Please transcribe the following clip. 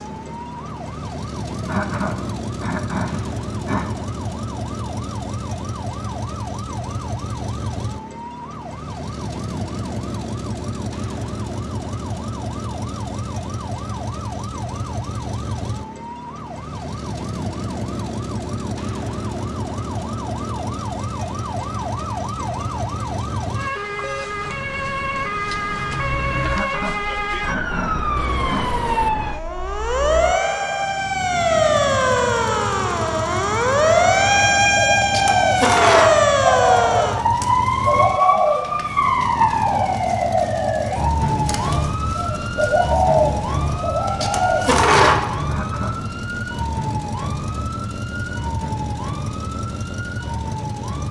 (no speech)